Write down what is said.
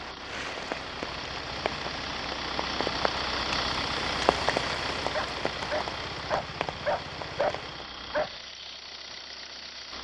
(no speech)